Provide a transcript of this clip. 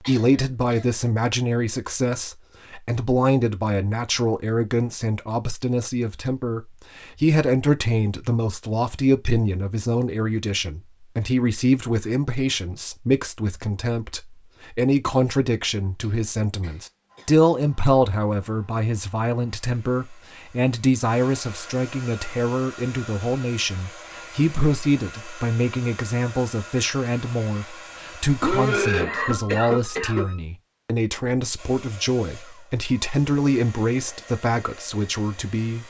Elated by this imaginary success, and blinded by a natural arrogance and obstinacy of temper, he had entertained the most lofty opinion of his own erudition, and he received with impatience, mixed with contempt, any contradiction to his sentiments. Still impelled, however, by his violent temper, and desirous of striking a terror into the whole nation, he proceeded, by making examples of Fisher and More, to consummate his lawless tyranny. In a transport of joy, and he tenderly embraced the faggots which were to be